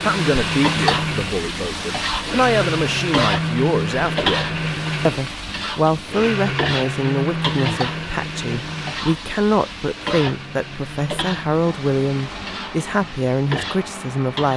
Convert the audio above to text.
I'm gonna feed you, the bully boasted. And I haven't a machine like yours, after all. While fully recognising the wickedness of Patchy, we cannot but think that Professor Harold Williams is happier in his criticism of life